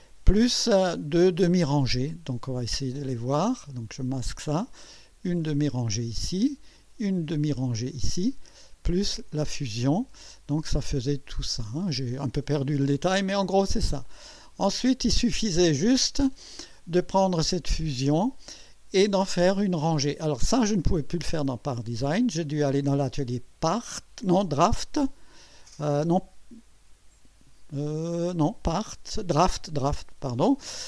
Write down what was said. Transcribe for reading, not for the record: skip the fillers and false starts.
plus 2 demi-rangées. Donc on va essayer de les voir. Donc je masque ça. Une demi-rangée ici, une demi-rangée ici, plus la fusion. Donc ça faisait tout ça. J'ai un peu perdu le détail, mais en gros c'est ça. Ensuite, il suffisait juste de prendre cette fusion et d'en faire une rangée. Alors ça, je ne pouvais plus le faire dans Part Design. J'ai dû aller dans l'atelier Draft. Part, pardon.